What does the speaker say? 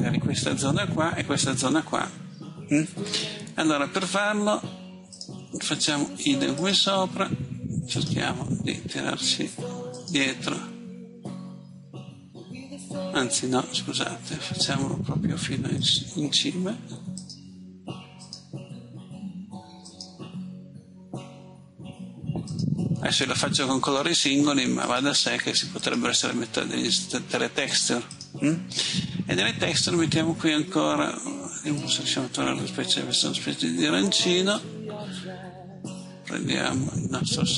magari questa zona qua e questa zona qua. Allora per farlo facciamo idem come sopra, cerchiamo di tirarci dietro, anzi no, scusate, facciamolo proprio fino in cima. Adesso la faccio con colori singoli, ma va da sé che si potrebbero essere delle texture. E delle texture mettiamo qui ancora, possiamo trovare una specie di arancino, prendiamo il nostro